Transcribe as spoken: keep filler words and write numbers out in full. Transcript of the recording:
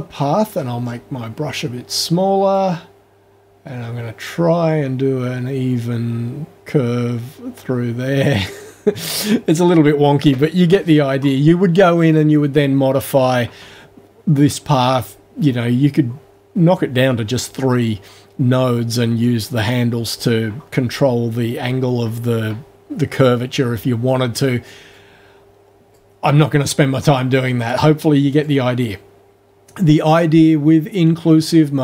path, and I'll make my brush a bit smaller, and I'm going to try and do an even curve through there. It's a little bit wonky, but you get the idea. You would go in and you would then modify this path. You know, you could knock it down to just three nodes and use the handles to control the angle of the the curvature if you wanted to. I'm not going to spend my time doing that. Hopefully you get the idea. The idea with inclusive